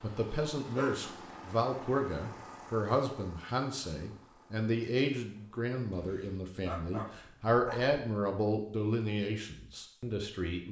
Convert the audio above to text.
But the peasant nurse Valpurga, her husband Hanse, and the aged grandmother in the family are admirable delineations. Industry